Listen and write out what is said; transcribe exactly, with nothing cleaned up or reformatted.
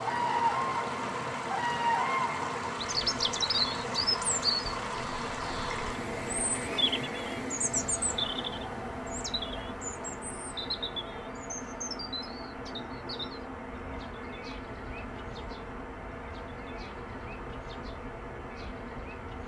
(no speech)